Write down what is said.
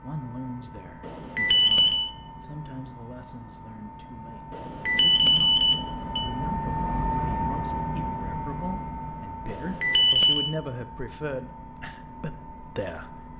One learns there in time. Sometimes the lessons learned too late. If not, would not the loss be most irreparable and bitter? For she would never have preferred. But there,